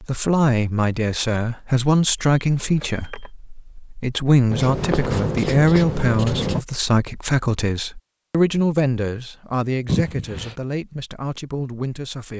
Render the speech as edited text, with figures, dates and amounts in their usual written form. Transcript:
The fly, my dear sir, has one striking feature. Its wings are typical of the aerial powers of the psychic faculties. The original vendors are the executors of the late Mr. Archibald Winter Suffield.